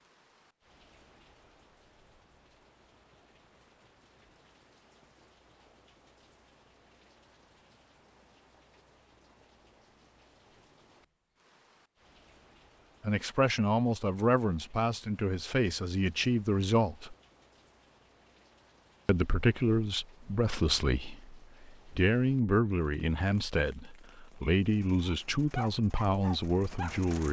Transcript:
An expression almost of reverence passed into his face as he achieved the result. He read the particulars breathlessly. Daring burglary in Hampstead. Lady loses £2,000 worth of jewelry.